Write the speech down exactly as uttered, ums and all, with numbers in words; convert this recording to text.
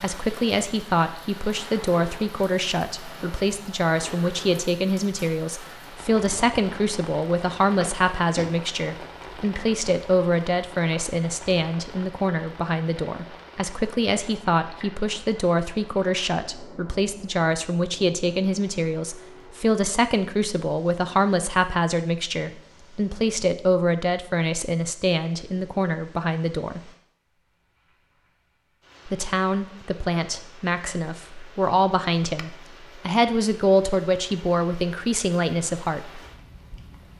As quickly as he thought, he pushed the door three-quarters shut, replaced the jars from which he had taken his materials, filled a second crucible with a harmless haphazard mixture, and placed it over a dead furnace in a stand in the corner behind the door. As quickly as he thought, he pushed the door three-quarters shut, replaced the jars from which he had taken his materials, filled a second crucible with a harmless haphazard mixture, and placed it over a dead furnace in a stand in the corner behind the door. The town, the plant, Maxineff, were all behind him. Ahead was a goal toward which he bore with increasing lightness of heart.